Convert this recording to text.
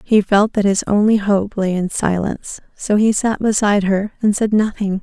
He felt that his only hope lay in silence, so he sat beside her and said nothing.